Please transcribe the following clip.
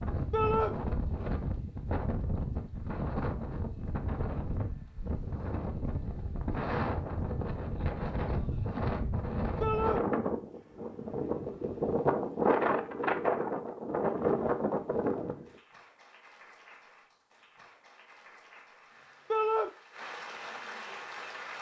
Philip!